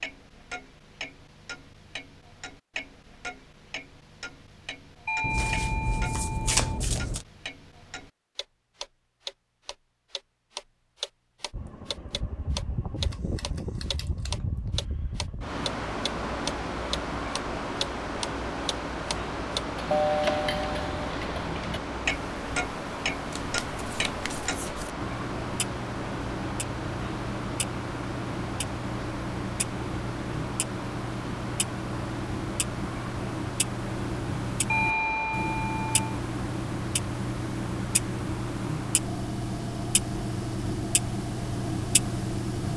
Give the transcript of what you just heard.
(no speech)